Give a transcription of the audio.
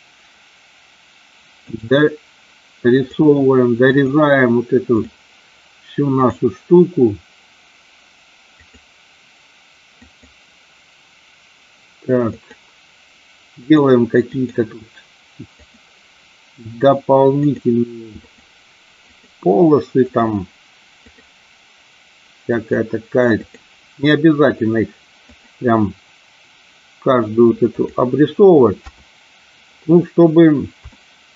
Дорисовываем, дорезаем вот эту всю нашу штуку. Так, делаем какие-то тут дополнительные полосы, там всякая такая. Не обязательно их прям каждую вот эту обрисовывать. Ну, чтобы